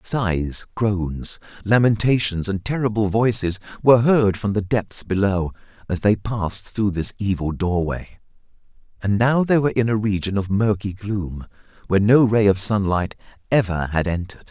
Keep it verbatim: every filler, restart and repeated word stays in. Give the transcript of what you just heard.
Sighs, groans, lamentations, and terrible voices were heard from the depths below as they passed through this evil doorway. And now they were in a region of murky gloom, where no ray of sunlight ever had entered.